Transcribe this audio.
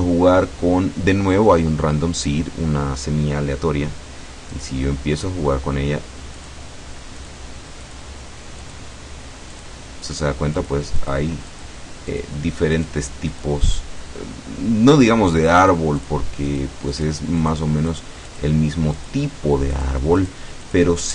jugar con, de nuevo hay un random seed, una semilla aleatoria, y si yo empiezo a jugar con ella, se da cuenta, pues hay diferentes tipos, no digamos de árbol, porque pues es más o menos el mismo tipo de árbol, pero sí